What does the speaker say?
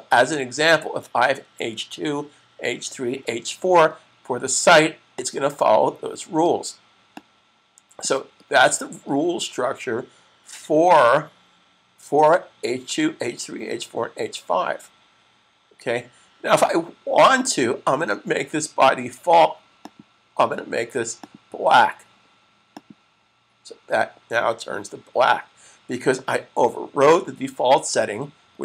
As an example, if I have H2, H3, H4 for the site, it's going to follow those rules. So that's the rule structure for H2, H3, H4, and H5. Okay. Now, if I want to, I'm going to make this by default. I'm going to make this black. So that now turns to black because I overrode the default setting